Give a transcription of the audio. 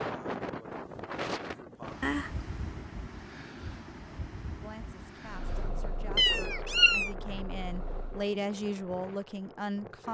Glances cast on Sir Jasper as he came in, late as usual, looking uncomfortable.